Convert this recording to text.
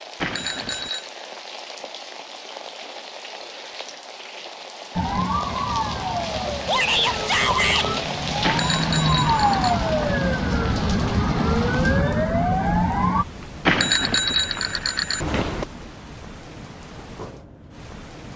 (no speech)